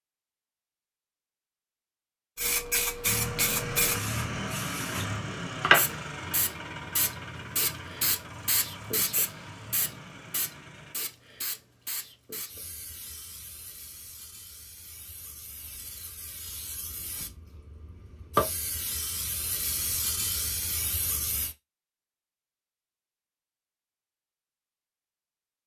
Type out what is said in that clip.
(no speech)